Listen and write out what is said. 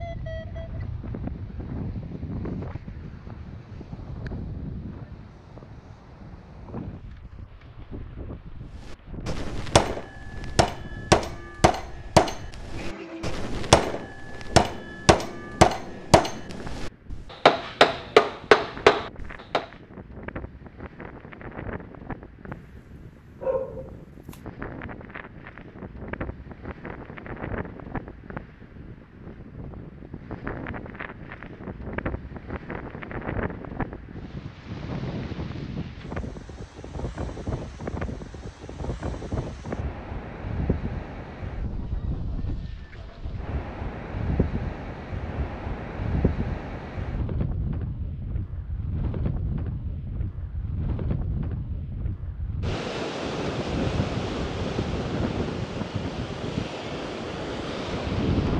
(no speech)